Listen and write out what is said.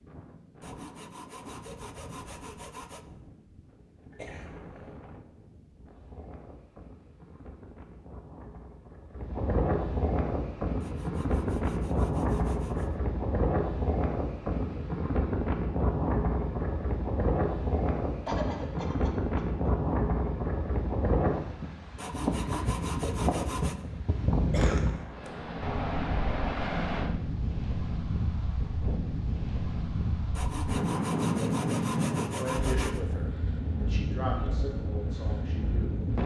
Dropped a simple old song she knew.